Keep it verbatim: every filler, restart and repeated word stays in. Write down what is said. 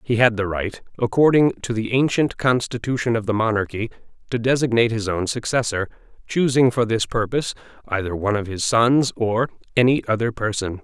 He had the right, according to the ancient constitution of the monarchy, to designate his own successor, choosing for this purpose either one of his sons or any other person.